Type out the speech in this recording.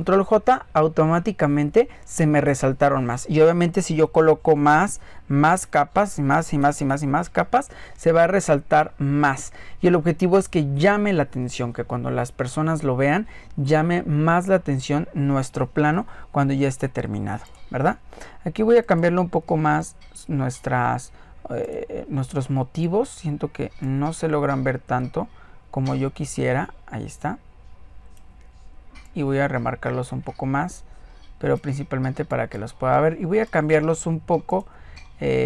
Control J, automáticamente se me resaltaron más. Y obviamente si yo coloco más capas, más capas, se va a resaltar más. Y el objetivo es que llame la atención, que cuando las personas lo vean, llame más la atención nuestro plano cuando ya esté terminado, ¿verdad? Aquí voy a cambiarle un poco más nuestros motivos. Siento que no se logran ver tanto como yo quisiera. Ahí está. Y voy a remarcarlos un poco más, pero principalmente para que los pueda ver. Y voy a cambiarlos un poco